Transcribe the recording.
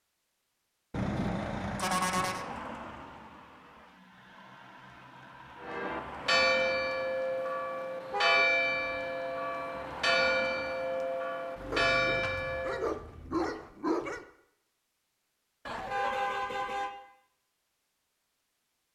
(no speech)